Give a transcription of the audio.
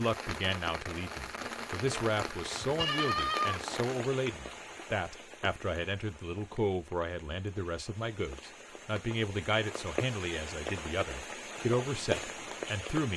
Luck began now to leave me, for this raft was so unwieldy and so overladen that, after I had entered the little cove where I had landed the rest of my goods, not being able to guide it so handily as I did the other, it overset and threw me